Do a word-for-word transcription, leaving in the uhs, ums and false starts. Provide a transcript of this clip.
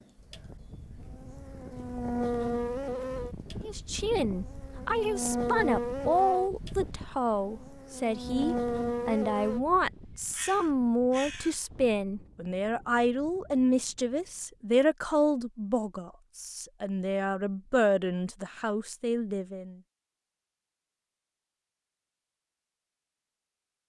His chin. I have spun up all the tow, said he, and I want some more to spin. When they are idle and mischievous, they are called boggarts, and they are a burden to the house they live in.